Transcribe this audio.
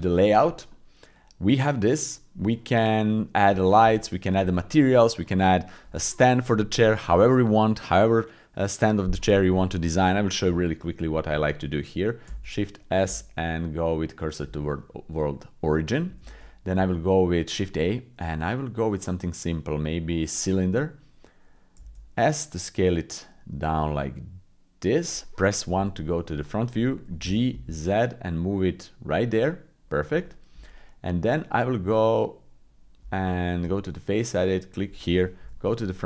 the layout, we have this. We can add the lights, we can add the materials, we can add a stand for the chair, however we want, however stand of the chair you want to design. I will show you really quickly what I like to do here. Shift S and go with cursor to world origin. Then I will go with Shift A and I will go with something simple, maybe cylinder. S to scale it down like this. Press 1 to go to the front view, G, Z and move it right there. Perfect. And then I will go to the face edit, click here, go to the front